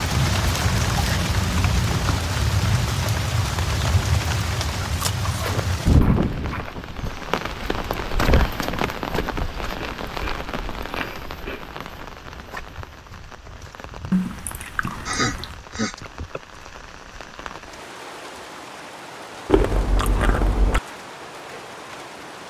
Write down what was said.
(no speech)